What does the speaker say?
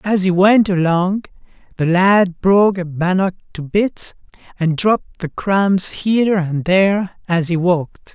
As he went along, the lad broke a bannock to bits and dropped the crumbs here and there as he walked.